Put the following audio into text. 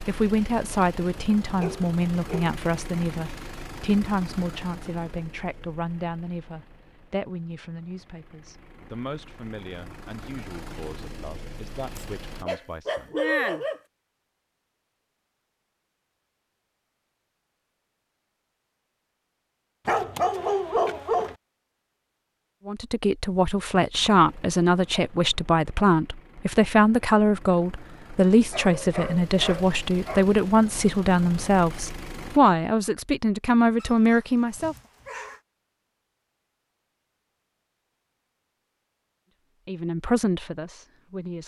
If we went outside, there were 10 times more men looking out for us than ever. 10 times more chance of our being tracked or run down than ever. That we knew from the newspapers. The most familiar and usual cause of love is that which comes by sight. Wanted to get to Wattle Flat sharp as another chap wished to buy the plant. If they found the colour of gold, the least trace of it in a dish of wash dirt, they would at once settle down themselves. Why, I was expecting to come over to America myself. Even imprisoned for this, when he is